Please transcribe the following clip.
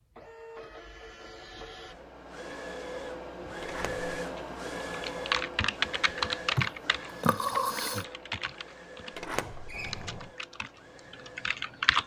(no speech)